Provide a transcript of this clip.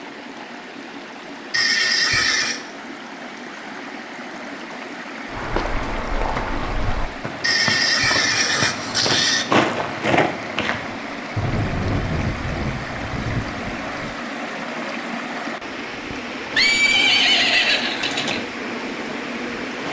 (no speech)